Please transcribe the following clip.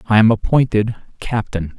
I am appointed captain.